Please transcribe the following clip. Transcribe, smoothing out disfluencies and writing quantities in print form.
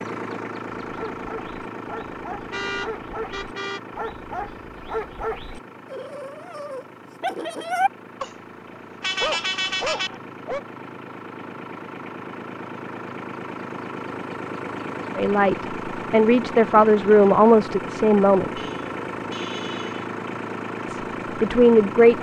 A light, and reached their father's room almost at the same moment. Between the great